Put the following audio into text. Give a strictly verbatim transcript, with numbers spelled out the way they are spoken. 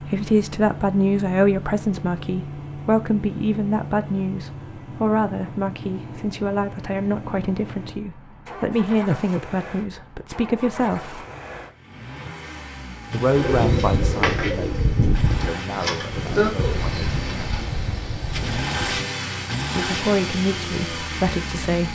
If it is to that bad news I owe your presence, Marquis, welcome be even that bad news. Or rather, Marquis, since you allow that I am not quite indifferent to you, let me hear nothing of the bad news, but speak of yourself. The road ran by the side of the lake and turned narrow at about twelve point eight miles. Before he can reach me, that is to say,